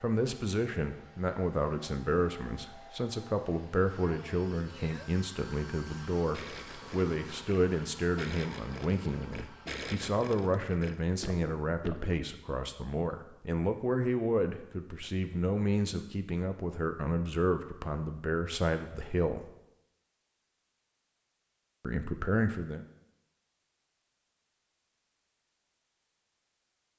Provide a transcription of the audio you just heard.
From this position, not without its embarrassments, since a couple of barefooted children came instantly to the door, where they stood and stared at him unblinkingly, he saw the Russian advancing at a rapid pace across the moor, and look where he would, could perceive no means of keeping up with her unobserved upon the bare side of the hill. In preparing for them,